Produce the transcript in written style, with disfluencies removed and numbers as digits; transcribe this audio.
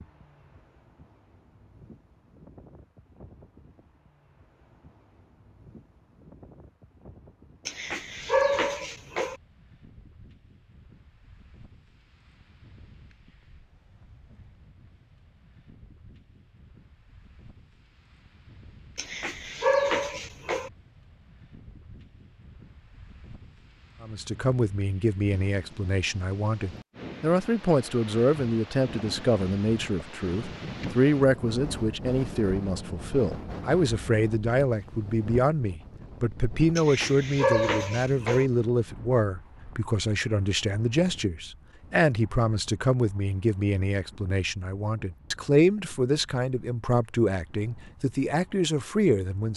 To come with me and give me any explanation I wanted. There are 3 points to observe in the attempt to discover the nature of truth, 3 requisites which any theory must fulfill. I was afraid the dialect would be beyond me, but Peppino assured me that it would matter very little if it were, because I should understand the gestures, and he promised to come with me and give me any explanation I wanted. It's claimed for this kind of impromptu acting that the actors are freer than when